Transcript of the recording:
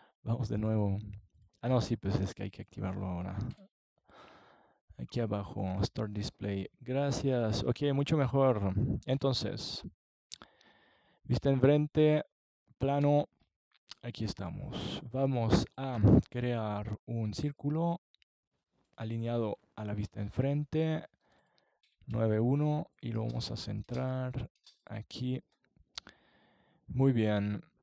Vamos de nuevo. Ah, no, sí, pues es que hay que activarlo ahora. Aquí abajo, Start Display. Gracias. Ok, mucho mejor. Entonces, vista enfrente, plano. Aquí estamos. Vamos a crear un círculo alineado a la vista enfrente. 9,1 y lo vamos a centrar aquí. Muy bien.